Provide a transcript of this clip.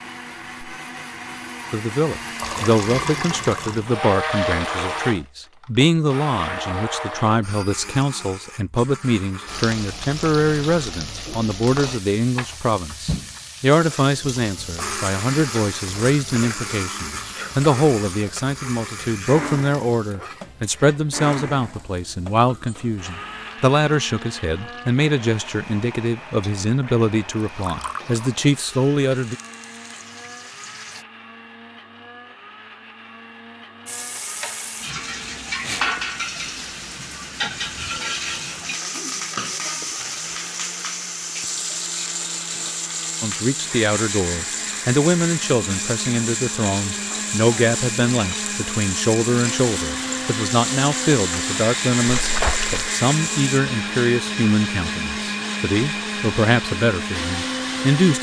of the village, though roughly constructed of the bark and branches of trees, being the lodge in which the tribe held its councils and public meetings during their temporary residence on the borders of the English province. The artifice was answered by 100 voices raised in imprecations, and the whole of the excited multitude broke from their order and spread themselves about the place in wild confusion. The latter shook his head and made a gesture indicative of his inability to reply, as the chief slowly uttered the reached the outer doors, and the women and children pressing into the throng. No gap had been left between shoulder and shoulder that was not now filled with the dark lineaments of some eager and curious human countenance. Pity, or perhaps a better feeling, induced